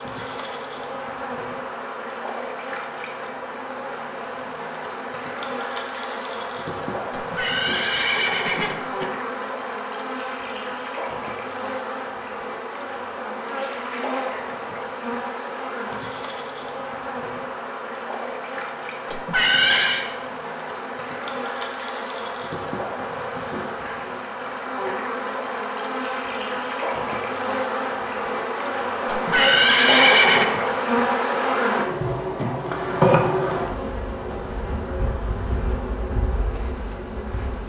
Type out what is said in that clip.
(no speech)